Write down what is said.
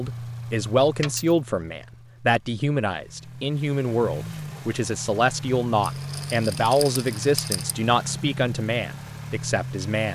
is well concealed from man, that dehumanized, inhuman world, which is a celestial naught, and the bowels of existence do not speak unto man, except as man.